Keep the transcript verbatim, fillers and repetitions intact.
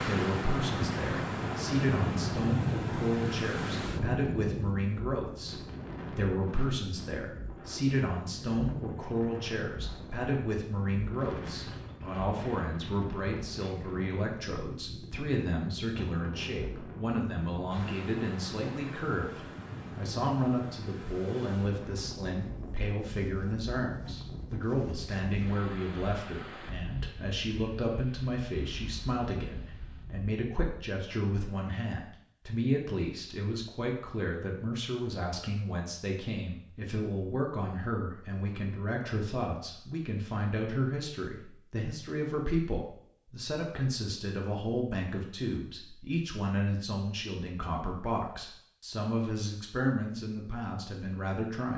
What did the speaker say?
There were persons there, seated on stone or coral chairs padded with marine growths. There were persons there, seated on stone or coral chairs padded with marine growths. On all four ends were bright silvery electrodes, three of them circular in shape, one of them elongated and slightly curved. I saw him run up to the pole and lift the slim, pale figure in his arms. The girl was standing where we had left her, and, as she looked up into my face, she smiled again, and made a quick gesture with one hand. To me, at least, it was quite clear that Mercer was asking whence they came. If it will work on her, and we can direct her thoughts, we can find out her history. The history of her people. The setup consisted of a whole bank of tubes, each one in its own shielding copper box. Some of his experiments in the past had been rather trying.